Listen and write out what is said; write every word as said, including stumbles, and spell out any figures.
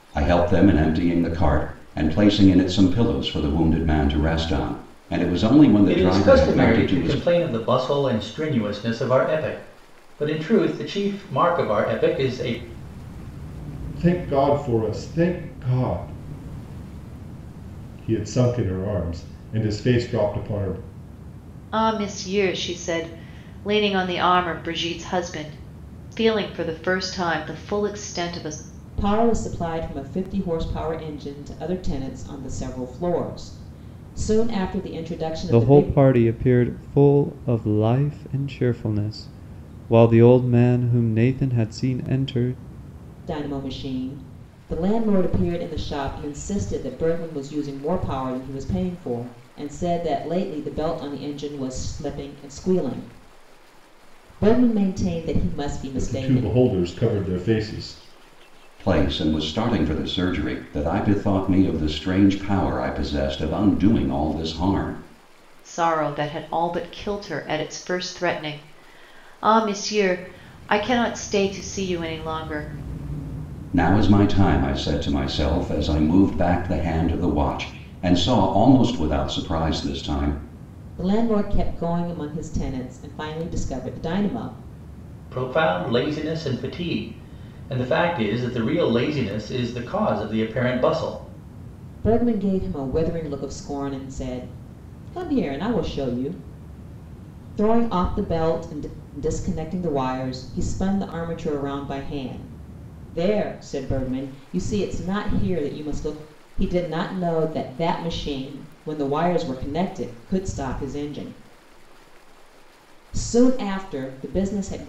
I helped them in emptying the cart and placing in it some pillows for the wounded man to rest on. And it was only when the driver... It is customary to complain of the bustle and strenuousness of our epic. But in truth, the chief mark of our epic is a... Thank God for us, thank God. He had sunk in her arms, and his face dropped upon her. Ah, monsieur, she said, leaning on the arm of Brigitte's husband, feeling for the first time the full extent of us. Power was supplied from a fifty horsepower engine to other tenants on the several floors. Soon after the introduction of the, the whole big... party appeared full of life and cheerfulness, while the old man whom Nathan had seen enter dynamo machine, the landlord appeared in the shop and insisted that Bergman was using more power than he was paying for, and said that lately the belt on the engine was slipping and squealing. Bergman maintained that he must be mistaken. The two beholders covered their faces. Place and was starting for the surgery that I bethought me of the strange power I possessed of undoing all this harm. Sorrow that had all but killed her at its first threatening. Ah, monsieur, I cannot stay to see you any longer. Now is my time, I said to myself as I moved back the hand of the watch, and saw almost without surprise this time. The landlord kept going among his tenants and finally discovered the dynamo. Profound laziness and fatigue. And the fact is that the real laziness is the cause of the apparent bustle. Bergman gave him a withering look of scorn and said, "Come here and I will show you." Throwing off the belt and disconnecting the wires, he spun the armature around by hand. "There," said Bergman, "you see it's not here that you must look." He did not know that that machine, when the wires were connected, could stop his engine. Soon after, the business had